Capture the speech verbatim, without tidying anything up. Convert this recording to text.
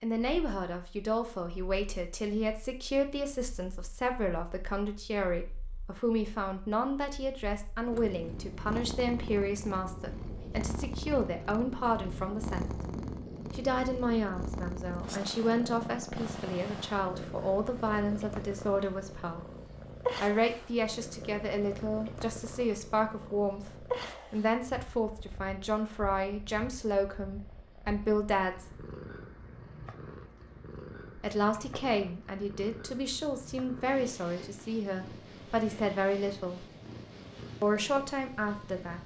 In the neighborhood of Udolpho he waited till he had secured the assistance of several of the condottieri, of whom he found none that he addressed unwilling to punish their imperious master, and to secure their own pardon from the Senate. She died in my arms, mademoiselle, and she went off as peacefully as a child, for all the violence of the disorder was past. I raked the ashes together a little, just to see a spark of warmth, and then set forth to find John Fry, Jem Slocum, and Bill Dadds. At last he came, and he did, to be sure, seem very sorry to see her, but he said very little. For a short time after that,